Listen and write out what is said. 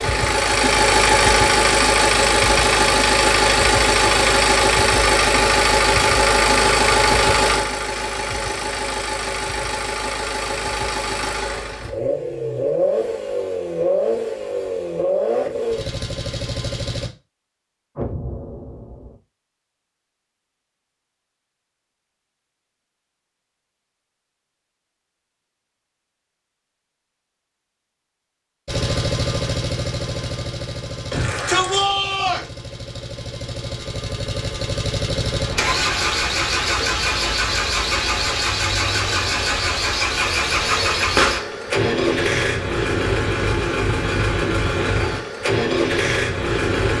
(no speech)